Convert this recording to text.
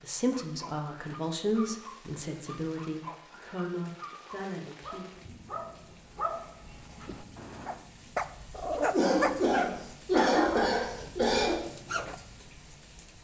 The symptoms are convulsions, insensibility, coma, dynamic peak.